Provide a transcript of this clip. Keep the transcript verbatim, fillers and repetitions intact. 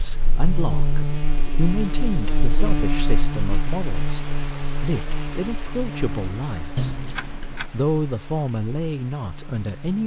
and Locke, who maintained the selfish system of morals, lived irreproachable lives, though the former lay not under any